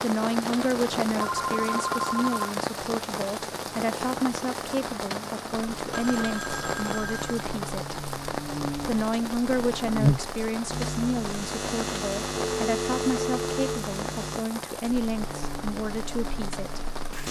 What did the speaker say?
The gnawing hunger which I now experienced was new and insupportable, and I felt myself capable of going to any lengths in order to appease it. The gnawing hunger which I now experienced was nearly insupportable, and I felt myself capable of going to any lengths in order to appease it.